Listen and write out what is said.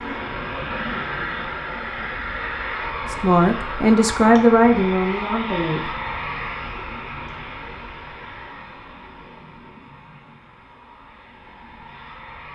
Mark and describe the writing on the envelope.